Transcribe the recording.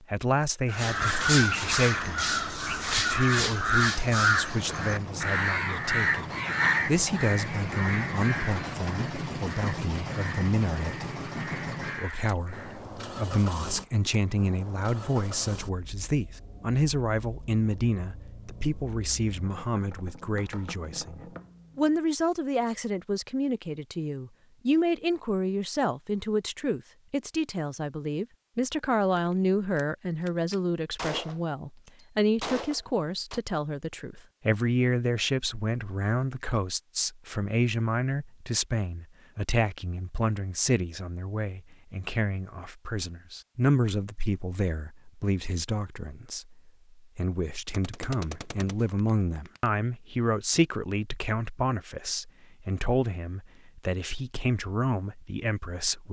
At last they had to flee for safety to 2 or 3 towns which the Vandals had not yet taken. This he does by going on the platform or balcony of the minaret, or tower, of the mosque and chanting in a loud voice such words as these. On his arrival in Medina, the people received Muhammad with great rejoicing. When the result of the accident was communicated to you, you made inquiry yourself into its truth, its details, I believe. Mr. Carlyle knew her and her resolute expression well, and he took his course to tell her the truth. Every year their ships went round the coasts from Asia Minor to Spain, attacking and plundering cities on their way and carrying off prisoners. Numbers of the people there believed his doctrines and wished him to come and live among them. He wrote secretly to Count Boniface and told him that if he came to Rome, the Empress